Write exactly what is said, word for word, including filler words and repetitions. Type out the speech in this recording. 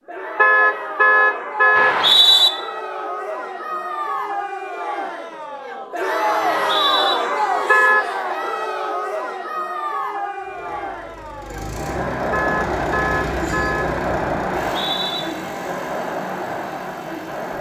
(no speech)